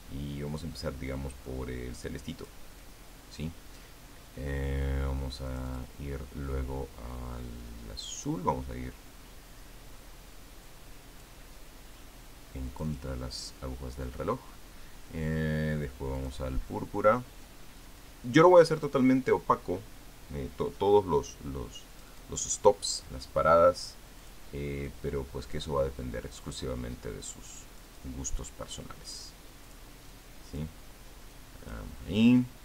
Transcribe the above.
Y vamos a empezar, digamos, por el celestito, ¿sí? Vamos a ir luego al azul, vamos a ir en contra de las agujas del reloj. Después vamos al púrpura. Yo lo voy a hacer totalmente opaco, todos los stops, las paradas, pero pues que eso va a depender exclusivamente de sus gustos personales, ¿sí? Ahí.